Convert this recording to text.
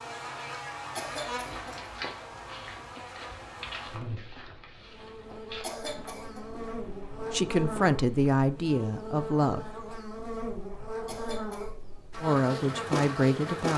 She confronted the idea of love, aura which vibrated about